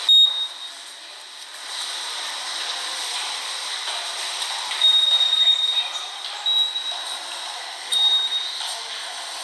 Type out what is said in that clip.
(no speech)